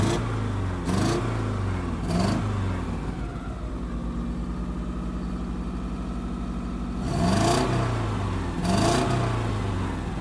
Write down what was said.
(no speech)